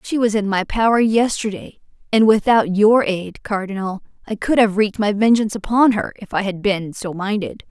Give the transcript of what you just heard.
She was in my power yesterday, and without your aid, Cardinal, I could have wreaked my vengeance upon her if I had been so minded.